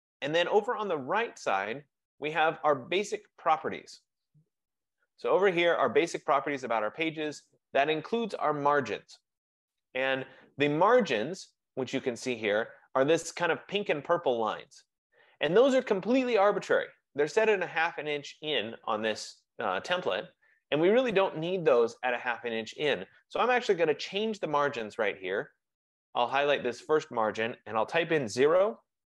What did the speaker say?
And then over on the right side, we have our basic properties. So over here, our basic properties about our pages, that includes our margins. And the margins, which you can see here, are this kind of pink and purple lines. And those are completely arbitrary. They're set at a ½ an inch in on this template, and we really don't need those at a ½ an inch in. So I'm actually going to change the margins right here. I'll highlight this first margin, and I'll type in 0